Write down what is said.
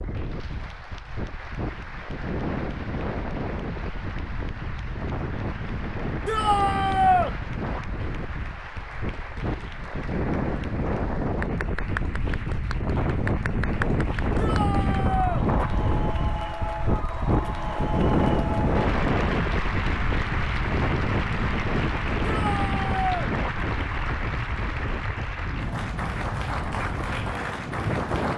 (no speech)